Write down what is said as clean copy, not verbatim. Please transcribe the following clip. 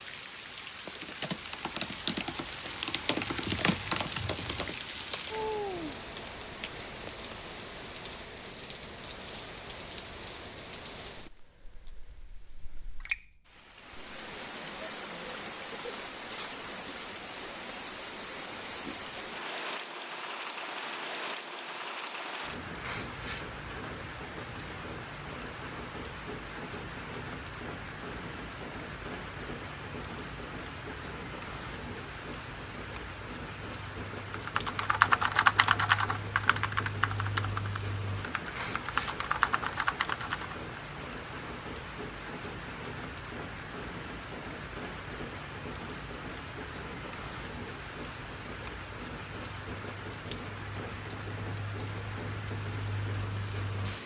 (no speech)